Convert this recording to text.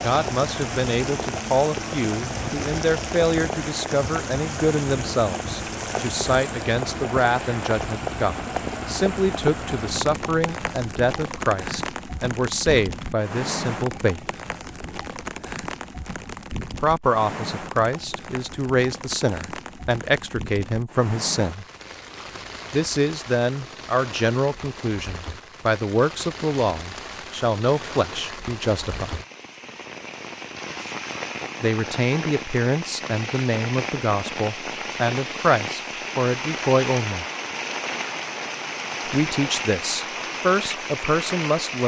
God must have been able to call a few who in their failure to discover any good in themselves, to cite against the wrath and judgment of God, simply took to the suffering and death of Christ and were saved by this simple faith. The proper office of Christ is to raise the sinner and extricate him from his sin. This is, then, our general conclusion: by the works of the law shall no flesh be justified. They retain the appearance and the name of the gospel and of Christ for a decoy only. We teach this: first, a person must learn